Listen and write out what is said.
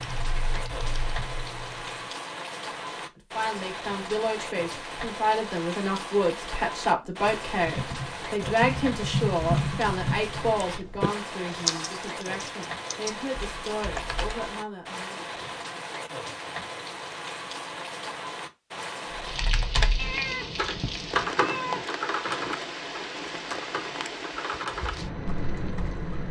Finally found willow trees provided them with enough wood to patch up the boat cave. They dragged him to shore, found that 8 balls had gone through him in different directions. They had heard the story, all that Mother